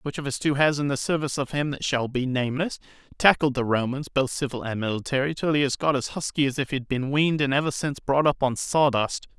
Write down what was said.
which of us two has, in the service of him that shall be nameless, tackled the Romans, both civil and military, till he has got as husky as if he'd been weaned and ever since brought up on sawdust.